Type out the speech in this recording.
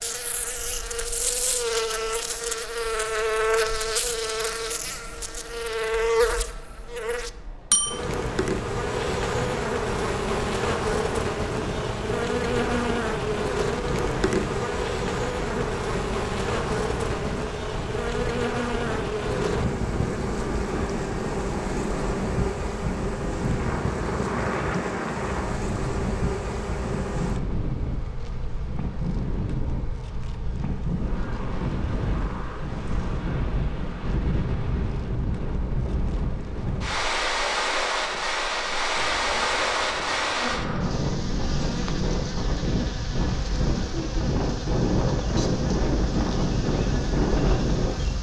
(no speech)